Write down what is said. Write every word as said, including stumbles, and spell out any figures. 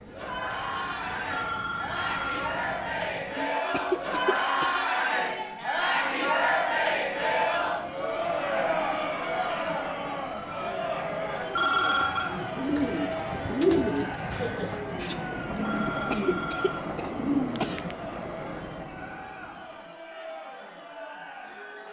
(no speech)